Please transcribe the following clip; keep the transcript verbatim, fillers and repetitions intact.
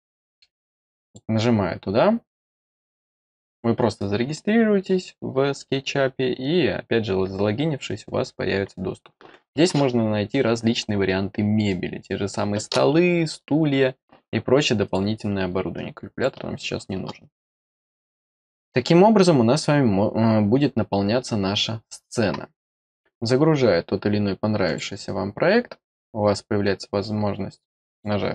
Нажимаю туда. Вы просто зарегистрируетесь в SketchUp и, опять же, залогинившись, у вас появится доступ. Здесь можно найти различные варианты мебели, те же самые столы, стулья и прочее дополнительное оборудование. Калькулятор нам сейчас не нужен. Таким образом, у нас с вами будет наполняться наша сцена. Загружая тот или иной понравившийся вам проект, у вас появляется возможность нажать